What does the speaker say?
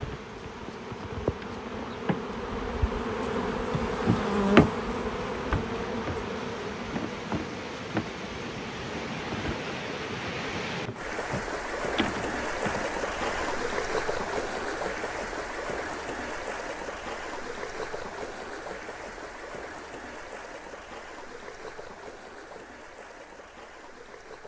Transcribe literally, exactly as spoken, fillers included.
(no speech)